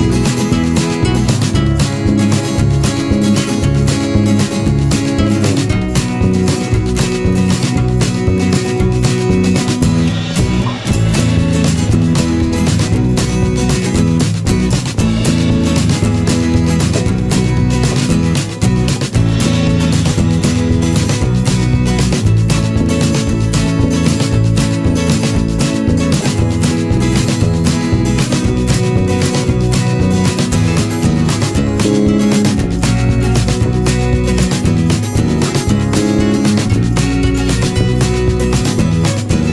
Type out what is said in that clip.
(no speech)